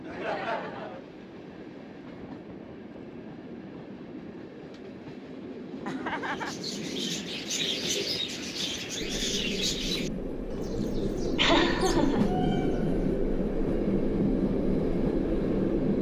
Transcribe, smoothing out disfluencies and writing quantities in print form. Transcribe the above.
(no speech)